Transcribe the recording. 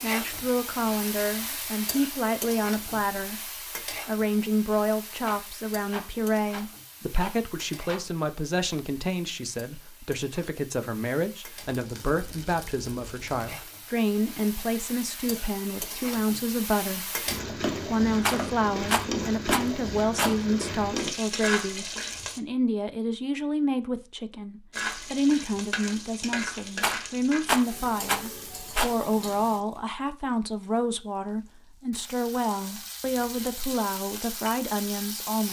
Mash through a colander and heap lightly on a platter, arranging broiled chops around the puree. The packet which she placed in my possession contained, she said, the certificates of her marriage and of the birth and baptism of her child. Drain and place in a stew pan with 2 ounces of butter, 1 ounce of flour, and a pint of well-seasoned stock or gravy. In India, it is usually made with chicken, but any kind of meat does nicely. Remove from the fire. Pour over all a 1/2 ounce of rose water and stir well. Lay over the pulao the fried onions, almonds,